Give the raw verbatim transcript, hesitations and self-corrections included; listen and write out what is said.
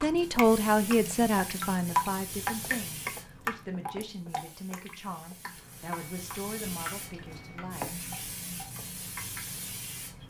Then he told how he had set out to find the five different things which the magician needed to make a charm that would restore the marble figures to life.